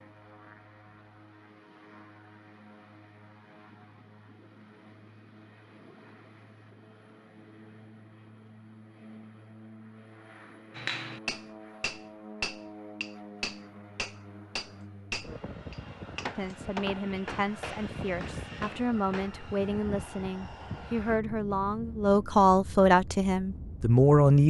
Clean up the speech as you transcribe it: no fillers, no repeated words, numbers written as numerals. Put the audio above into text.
Had made him intense and fierce. After a moment, waiting and listening, he heard her long, low call float out to him. The more on you.